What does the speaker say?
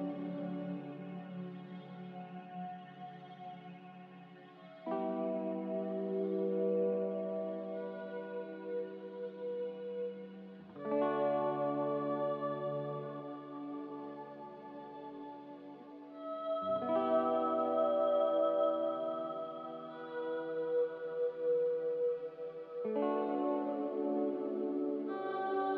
(no speech)